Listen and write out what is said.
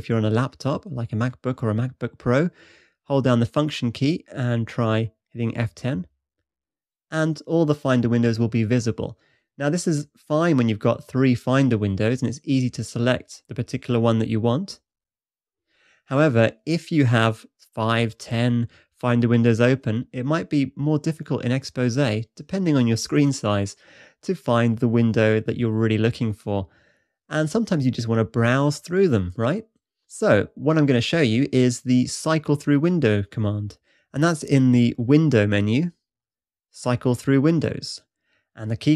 If you're on a laptop, like a MacBook or a MacBook Pro, hold down the Function key and try hitting F10. And all the Finder windows will be visible. Now this is fine when you've got 3 Finder windows and it's easy to select the particular one that you want. However, if you have 5, 10 Finder windows open, it might be more difficult in Exposé, depending on your screen size, to find the window that you're really looking for. And sometimes you just want to browse through them, right? So what I'm going to show you is the cycle through window command. And that's in the window menu, cycle through windows. And the key